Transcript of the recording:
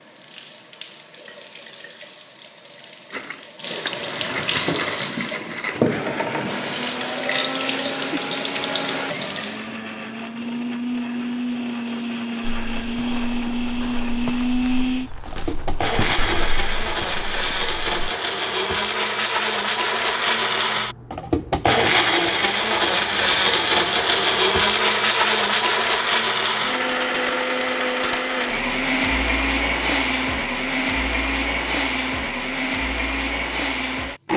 (no speech)